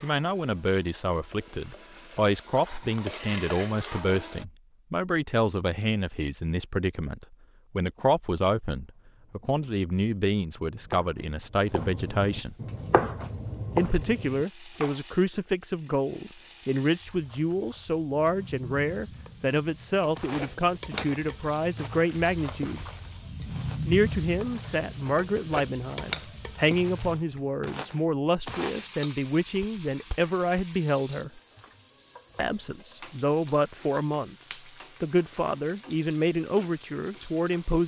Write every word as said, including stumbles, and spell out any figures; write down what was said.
You may know when a bird is so afflicted by his crops being distended almost to bursting. Mowbray tells of a hen of his in this predicament. When the crop was opened, a quantity of new beans were discovered in a state of vegetation. In particular, there was a crucifix of gold, enriched with jewels so large and rare that of itself it would have constituted a prize of great magnitude. Near to him sat Margaret Liebenheim, hanging upon his words, more lustrous and bewitching than ever I had beheld her. Absence, though but for a month. The good father even made an overture toward imposing